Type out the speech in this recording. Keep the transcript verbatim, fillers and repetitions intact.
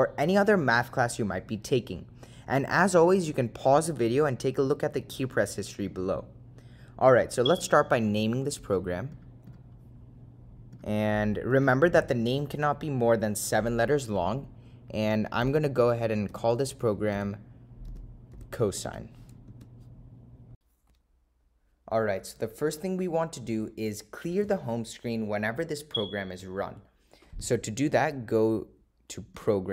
or any other math class you might be taking. And as always, you can pause the video and take a look at the keypress history below. Alright, so let's start by naming this program. And remember that the name cannot be more than seven letters long. And I'm going to go ahead and call this program cosine. Alright, so the first thing we want to do is clear the home screen whenever this program is run. So to do that, go to Program.